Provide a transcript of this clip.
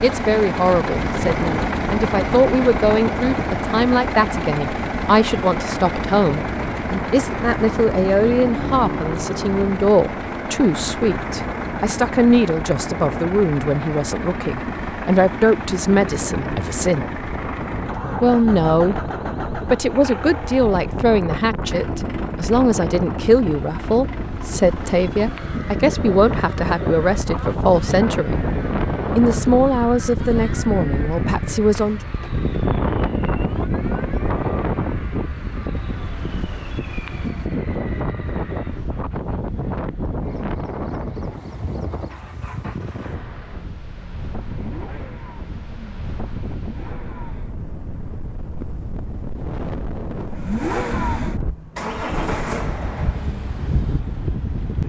"It's very horrible," said Nell, "and if I thought we were going through a time like that again, I should want to stop at home. And isn't that little Aeolian harp on the sitting-room door too sweet? I stuck a needle just above the wound when he wasn't looking, and I've doped his medicine ever since." "Well, no, but it was a good deal like throwing the hatchet, as long as I didn't kill you, Raffle," said Tavia. "I guess we won't have to have you arrested for false entering." In the small hours of the next morning, while Patsy was on